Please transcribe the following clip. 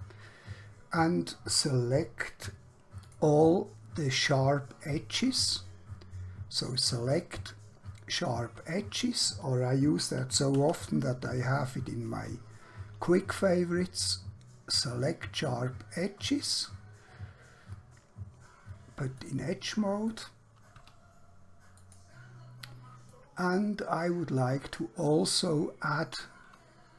and select all the sharp edges. So select sharp edges, or I use that so often that I have it in my quick favorites. Select sharp edges, put in edge mode, and I would like to also add